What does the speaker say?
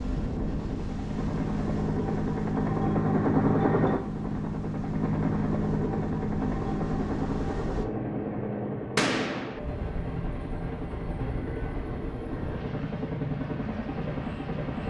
(no speech)